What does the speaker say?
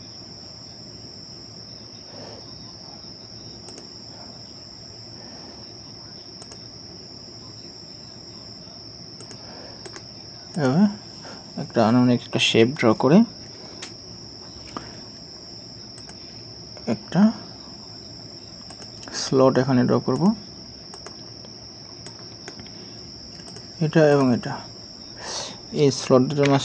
একটা আনুমানিক একটা শেপ ড্র করে একটা স্লট এখানে ড্র করব, এটা এবং এটা এই স্লট দুটোর